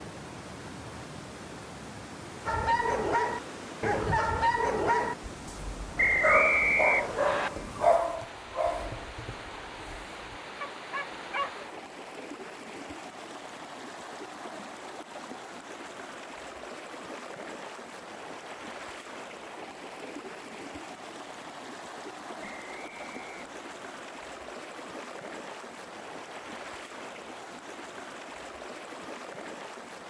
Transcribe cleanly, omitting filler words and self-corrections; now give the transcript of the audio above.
(no speech)